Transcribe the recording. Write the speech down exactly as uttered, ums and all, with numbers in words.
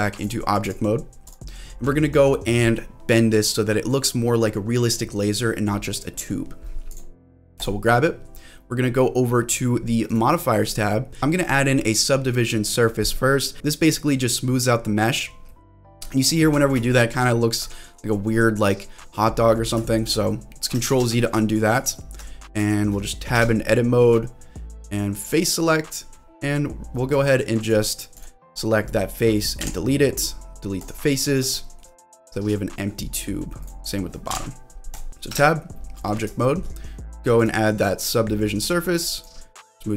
back into object mode. And we're going to go and bend this so that it looks more like a realistic laser and not just a tube. So we'll grab it. We're going to go over to the modifiers tab. I'm going to add in a subdivision surface first. This basically just smooths out the mesh. And you see here, whenever we do that, it kind of looks like a weird like hot dog or something. So it's Control Z to undo that. And we'll just tab in edit mode and face select. And we'll go ahead and just select that face and delete it. Delete the faces so that we have an empty tube. Same with the bottom. So tab, object mode. Go and add that subdivision surface, smooth